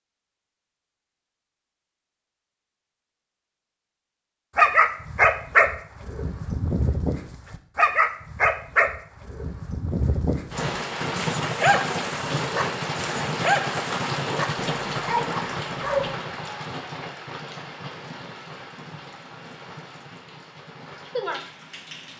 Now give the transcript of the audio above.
Tengok.